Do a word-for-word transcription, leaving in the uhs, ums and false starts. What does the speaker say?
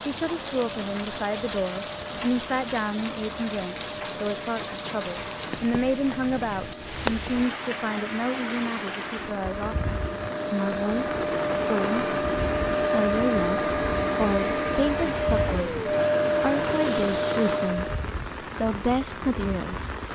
He set a stool for him beside the door, and he sat down and ate and drank, though his heart was troubled. And the maiden hung about, and seemed to find it no easy matter to keep her eyes off him. Marvel, Storm, Irina, or favorite stucco are for this reason the best materials